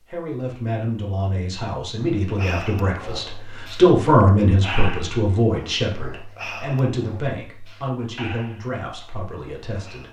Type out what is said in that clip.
Harry left Madame Delaunay's house immediately after breakfast, still firm in his purpose to avoid Shepherd, and went to the bank, on which he held drafts properly attested.